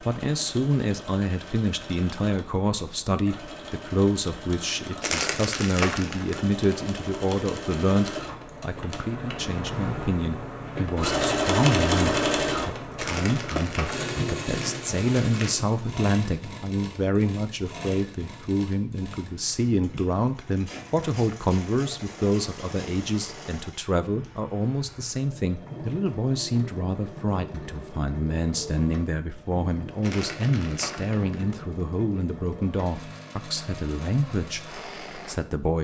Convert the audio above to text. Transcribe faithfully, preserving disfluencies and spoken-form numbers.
But as soon as I had finished the entire course of study, the close of which it is customary to be admitted into the order of the learned, I completely changed my opinion. He was a strong man, a kind hunter, and the best sailor in the South Atlantic. I am very much afraid they threw him into the sea and drowned him, for to hold converse with those of other ages and to travel are almost the same thing. The little boy seemed rather frightened to find a man standing there before him and all those animals staring in through the hole in the broken door. "Bugs had a language," said the boy.